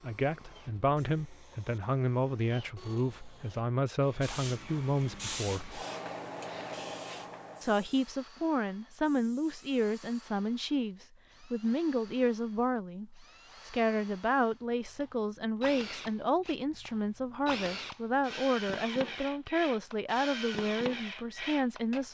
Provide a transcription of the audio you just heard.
I gagged and bound him, and then hung him over the edge of the roof, as I myself had hung a few moments before. Saw heaps of corn, some in loose ears and some in sheaves, with mingled ears of barley. Scattered about lay sickles and rakes and all the instruments of harvest, without order, as if thrown carelessly out of the wary reaper's hands in the